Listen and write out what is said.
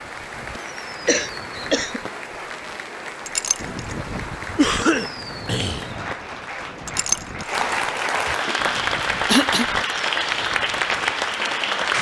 (no speech)